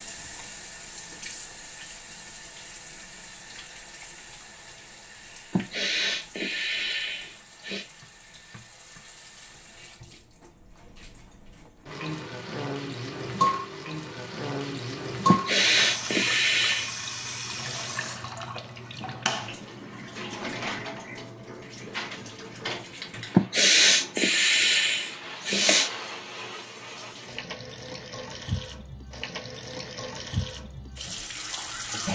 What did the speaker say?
(no speech)